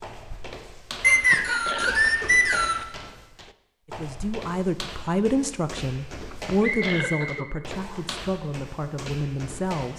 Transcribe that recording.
It was due either to private instruction or to the result of a protracted struggle on the part of women themselves